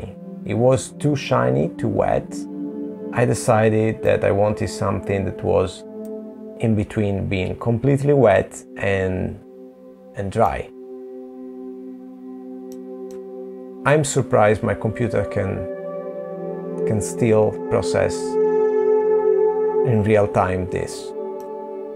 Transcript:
It was too shiny, too wet. I decided that I wanted something that was in between being completely wet and dry. I'm surprised my computer can still process in real time this.